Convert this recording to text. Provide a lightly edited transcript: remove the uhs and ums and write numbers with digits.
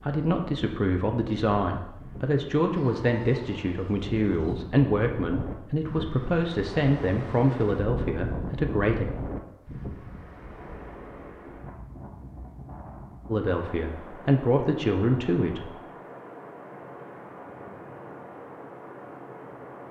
I did not disapprove of the design, but as Georgia was then destitute of materials and workmen, and it was proposed to send them from Philadelphia at a greater Philadelphia, and brought the children to it.